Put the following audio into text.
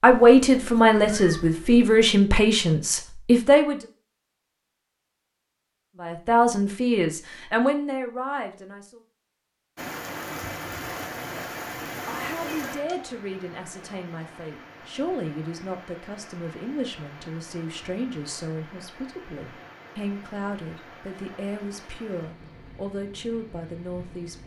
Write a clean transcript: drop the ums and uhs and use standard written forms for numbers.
I waited for my letters with feverish impatience. If they would by 1,000 fears, and when they arrived and I saw... I hardly dared to read and ascertain my fate. Surely it is not the custom of Englishmen to receive strangers so inhospitably. Came clouded, but the air was pure, although chilled by the northeast